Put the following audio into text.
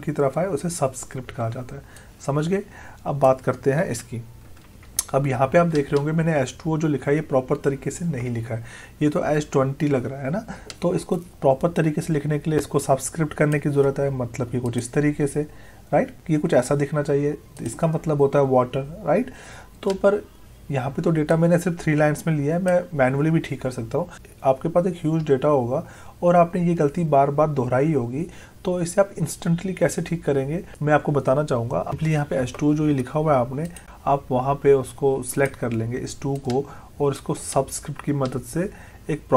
की तरफ आए उसे सबस्क्रिप्ट कहा जाता है। समझ गए? अब बात करते हैं इसकी। अब यहाँ पे आप देख रहे होंगे मैंने H2O जो लिखा है ये प्रॉपर तरीके से नहीं लिखा है, ये तो H20 लग रहा है ना। तो इसको प्रॉपर तरीके से लिखने के लिए इसको सबस्क्रिप्ट करने की ज़रूरत है, मतलब कि कुछ इस तरीके से, राइट। ये कुछ ऐसा दिखना चाहिए, इसका मतलब होता है वाटर, राइट। तो पर यहाँ पे तो डेटा मैंने सिर्फ 3 लाइन्स में लिया है, मैं मैनुअली भी ठीक कर सकता हूँ। आपके पास एक ह्यूज डेटा होगा और आपने ये गलती बार बार दोहराई होगी, तो इसे आप इंस्टेंटली कैसे ठीक करेंगे मैं आपको बताना चाहूँगा। इसलिए यहाँ पे H2O जो ये लिखा हुआ है आपने, आप वहाँ पे उसको सिलेक्ट कर लेंगे इस 2 को और इसको सबस्क्रिप्ट की मदद से एक